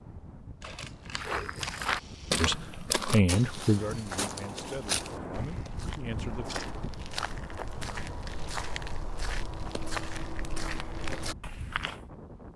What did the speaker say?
And regarding the advanced study, she answered the question.